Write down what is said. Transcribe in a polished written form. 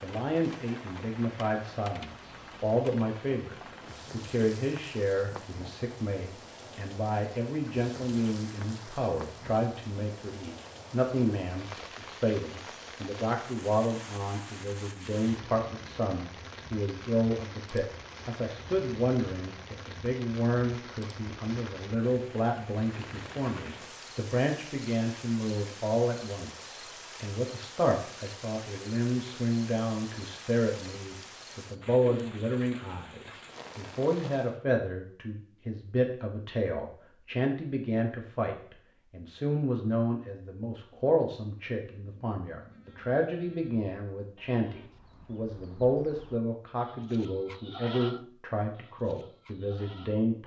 The lion ate in dignified silence, all but my favorite, who carried his share to his sick mate, and by every gentle means in his power tried to make her eat. Nothing, ma'am, was failing, and the doctor waddled on to visit Dame Partlet's son, who was ill of the pip. As I stood wondering if the big worm could be under the little flat blanket before me, the branch began to move all at once, and with a start I saw a limb swing down to stare at me with the boa's glittering eyes. Before he had a feather to his bit of a tail, Shanty began to fight, and soon was known as the most quarrelsome chick in the farmyard. The tragedy began with Shanty, who was the boldest little cock-a-doodle who ever tried to crow to visit Dame